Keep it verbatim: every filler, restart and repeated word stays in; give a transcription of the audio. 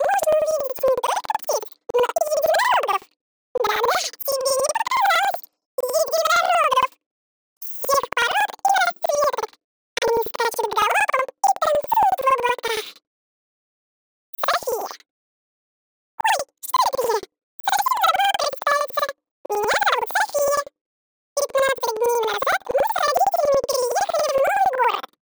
(no speech)